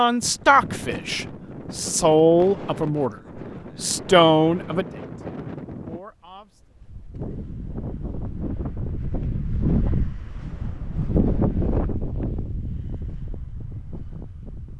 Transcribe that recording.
On stockfish, soul of a mortar, stone of a date, or obstacle.